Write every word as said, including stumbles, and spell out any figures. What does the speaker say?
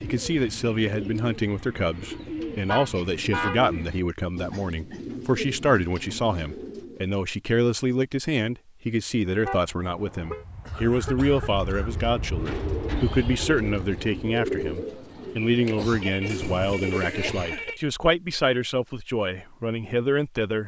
He could see that Sylvia had been hunting with her cubs, and also that she had forgotten that he would come that morning, for she started when she saw him, and though she carelessly licked his hand, he could see that her thoughts were not with him. Here was the real father of his godchildren, who could be certain of their taking after him, and leading over again his wild and rakish life. She was quite beside herself with joy, running hither and thither,